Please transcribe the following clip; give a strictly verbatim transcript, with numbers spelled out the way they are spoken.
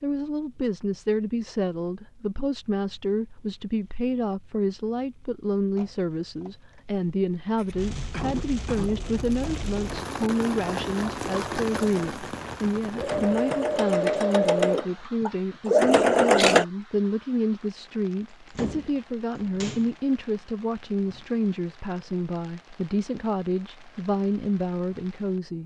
There was a little business there to be settled. The postmaster was to be paid off for his light but lonely services, and the inhabitant had to be furnished with another month's homely rations as per agreement. And yet, he might have found it convoy proving as uneasy than looking into the street, as if he had forgotten her in the interest of watching the strangers passing by. A decent cottage, vine-embowered and cozy.